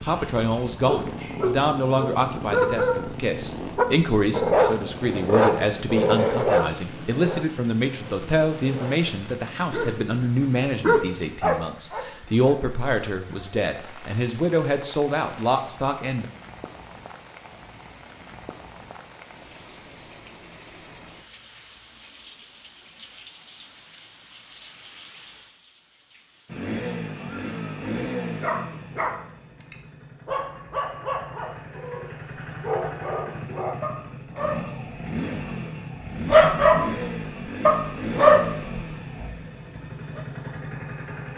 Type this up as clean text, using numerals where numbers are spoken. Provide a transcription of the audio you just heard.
Paw Patrol was gone. Madame no longer occupied the desk of the caisse. Inquiries, so discreetly worded as to be uncompromising, elicited from the maitre d'hotel the information that the house had been under new management these 18 months. The old proprietor was dead, and his widow had sold out, lock, stock, and...